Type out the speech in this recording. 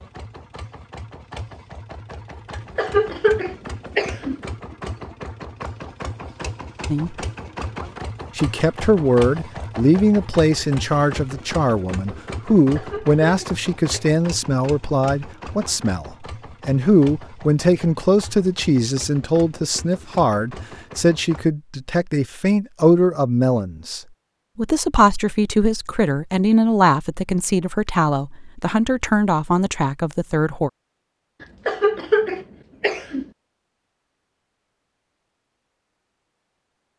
She kept her word, leaving the place in charge of the charwoman, who, when asked if she could stand the smell, replied, "What smell?" and who, when taken close to the cheeses and told to sniff hard, said she could detect a faint odor of melons. With this apostrophe to his critter ending in a laugh at the conceit of her tallow, the hunter turned off on the track of the third horse.